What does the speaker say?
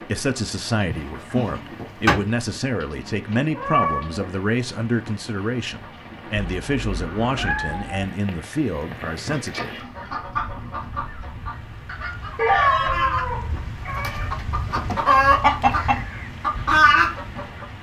If such a society were formed, it would necessarily take many problems of the race under consideration, and the officials at Washington and in the field are sensitive.